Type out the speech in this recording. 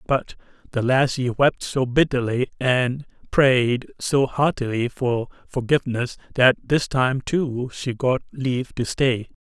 But the lassie wept so bitterly and prayed so heartily for forgiveness that this time too she got leave to stay.